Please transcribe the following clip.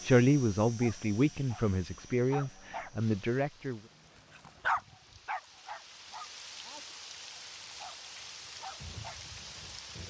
Shirley was obviously weakened from his experience, and the director